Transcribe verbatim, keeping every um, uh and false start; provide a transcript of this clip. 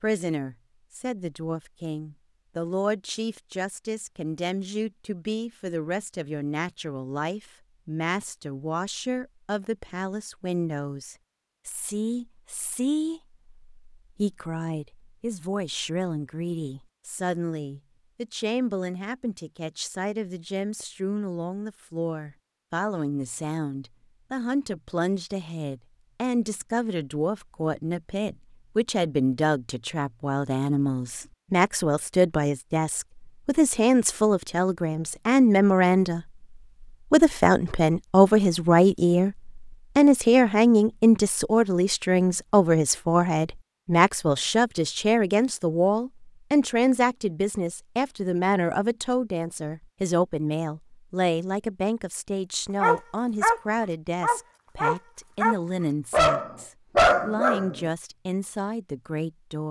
"Prisoner," said the Dwarf King, "the Lord Chief Justice condemns you to be for the rest of your natural life Master Washer of the palace windows." "See, see!" he cried, his voice shrill and greedy. Suddenly, the Chamberlain happened to catch sight of the gems strewn along the floor. Following the sound, the hunter plunged ahead and discovered a dwarf caught in a pit, which had been dug to trap wild animals. Maxwell stood by his desk, with his hands full of telegrams and memoranda, with a fountain pen over his right ear and his hair hanging in disorderly strings over his forehead. Maxwell shoved his chair against the wall and transacted business after the manner of a toe dancer. His open mail lay like a bank of stage snow on his crowded desk, packed in the linen sacks, lying just inside the great door.